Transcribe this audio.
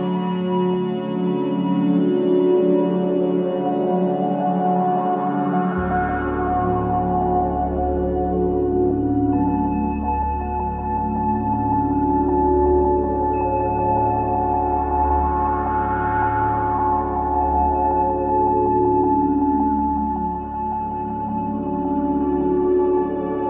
(no speech)